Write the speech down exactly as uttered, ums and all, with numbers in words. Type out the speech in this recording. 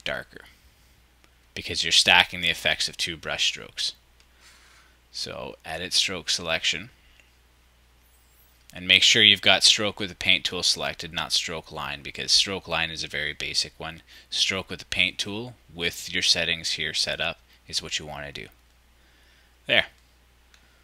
darker, because you're stacking the effects of two brush strokes. So edit stroke selection, and make sure you've got stroke with the paint tool selected, not stroke line, because stroke line is a very basic one. Stroke with the paint tool with your settings here set up is what you want to do. There.